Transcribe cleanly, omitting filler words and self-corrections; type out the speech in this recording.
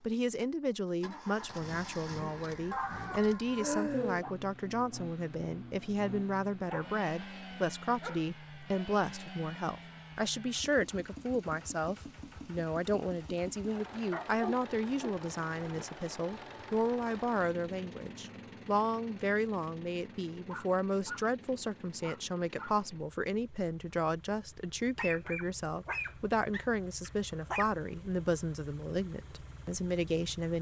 but he is individually much more natural than Allworthy, and indeed is something like what Dr. Johnson would have been if he had been rather better bred, less crotchety, and blessed with more health. I should be sure to make a fool of myself. No, I don't want to dance even with you. I have not their usual design in this epistle, nor will I borrow their language. Long, very long may it be before a most dreadful circumstance shall make it possible for any pen to draw a just and true character of yourself without incurring the suspicion of flattery in the bosoms of the malignant. As a mitigation of any